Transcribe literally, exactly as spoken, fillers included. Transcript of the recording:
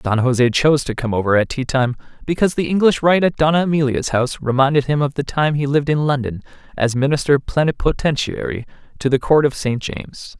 Don Jose chose to come over at tea time because the English rite at Donna Amelia's house reminded him of the time he lived in London as minister plenipotentiary to the court of Saint James.